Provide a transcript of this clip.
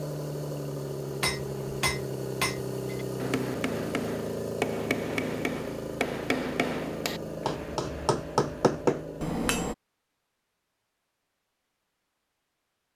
(no speech)